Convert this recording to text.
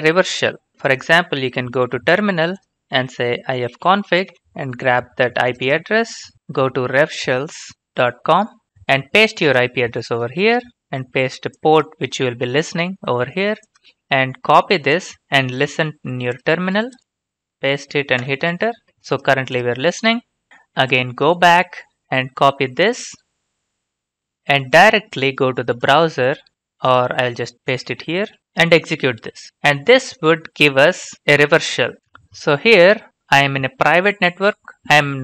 reverse shell. For example, you can go to terminal and say ifconfig and grab that IP address, go to revshells.com and paste your IP address over here and paste the port which you will be listening over here and copy this and listen in your terminal, paste it and hit enter. So currently we are listening. Again, go back and copy this and directly go to the browser, or I'll just paste it here and execute this. And this would give us a reverse shell. So here I am in a private network. I am